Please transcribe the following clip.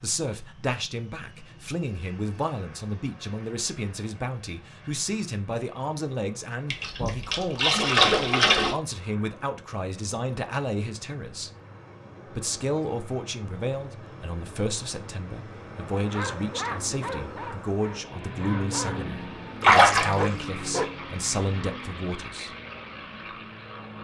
The surf dashed him back, flinging him with violence on the beach among the recipients of his bounty, who seized him by the arms and legs and, while he called lustily for aid, answered him with outcries designed to allay his terrors. But skill or fortune prevailed, and on the 1st of September, the voyagers reached in safety the gorge of the gloomy Saguenay, with its towering cliffs and sullen depth of waters.